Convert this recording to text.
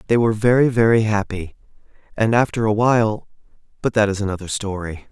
They were very, very happy, and after a while, but that is another story.